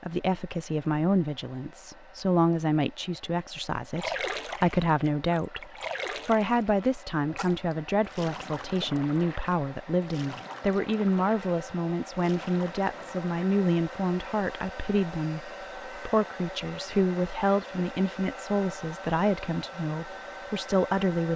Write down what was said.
of the efficacy of my own vigilance, so long as I might choose to exercise it, I could have no doubt, for I had by this time come to have a dreadful exultation in the new power that lived in me. There were even marvellous moments when, from the depths of my newly informed heart, I pitied them, poor creatures, who, withheld from the infinite solaces that I had come to know, were still utterly